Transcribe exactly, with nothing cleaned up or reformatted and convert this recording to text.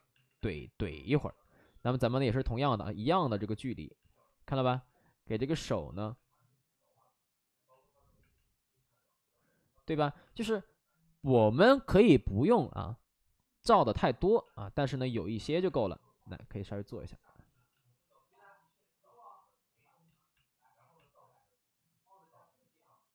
怼怼一会儿。那么咱们也是同样的一样的这个距离，看到吧？给这个手呢，对吧？就是我们可以不用啊照的太多啊，但是呢有一些就够了。那可以稍微做一下。